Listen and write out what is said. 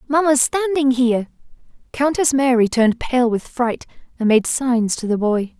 Mama's standing here." Countess Mary turned pale with fright and made signs to the boy.